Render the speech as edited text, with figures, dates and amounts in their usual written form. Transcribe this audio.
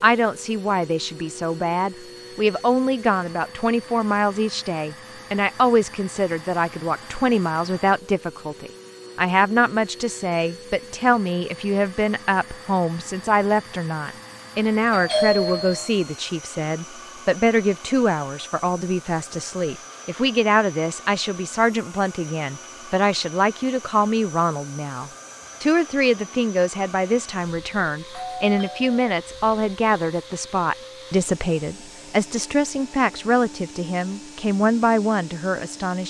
I don't see why they should be so bad. We have only gone about 24 miles each day, and I always considered that I could walk 20 miles without difficulty. I have not much to say, but tell me if you have been up home since I left or not." "In an hour Creta will go see," the chief said, "but better give 2 hours for all to be fast asleep. If we get out of this, I shall be Sergeant Blunt again, but I should like you to call me Ronald now." 2 or 3 of the Fingoes had by this time returned, and in a few minutes all had gathered at the spot, dissipated, as distressing facts relative to him came one by one to her astonished